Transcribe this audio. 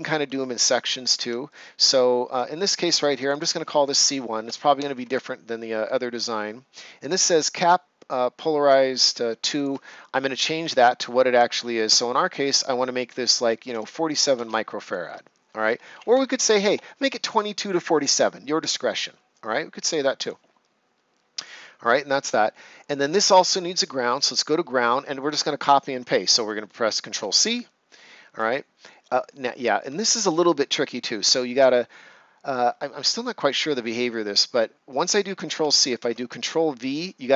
kind of do them in sections too. So in this case right here, I'm just going to call this C1. It's probably going to be different than the other design. And this says cap polarized 2. I'm going to change that to what it actually is. So in our case, I want to make this like 47 microfarad. All right. Or we could say, hey, make it 22 to 47. Your discretion. All right. We could say that too. All right, and that's that. And then this also needs a ground, so let's go to ground, and we're just going to copy and paste. So we're going to press Control C. All right. Now, yeah, and this is a little bit tricky too. So you got to, I'm still not quite sure the behavior of this, but once I do Control C, if I do Control V, you got